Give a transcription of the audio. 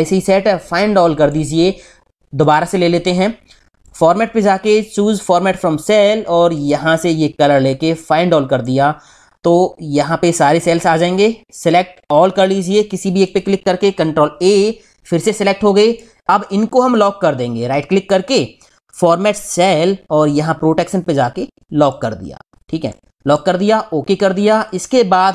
ऐसे ही set find all कर दीजिए। दोबारा से ले लेते हैं, फॉर्मेट पे जाके चूज़ फॉर्मेट फ्रॉम सेल और यहाँ से ये कलर लेके फाइंड ऑल कर दिया तो यहाँ पे सारे सेल्स आ जाएंगे। सेलेक्ट ऑल कर लीजिए, किसी भी एक पे क्लिक करके कंट्रोल ए, फिर से सेलेक्ट हो गए। अब इनको हम लॉक कर देंगे, राइट क्लिक करके फॉर्मेट सेल और यहाँ प्रोटेक्शन पे जाके लॉक कर दिया। ठीक है, लॉक कर दिया, ओके कर दिया। इसके बाद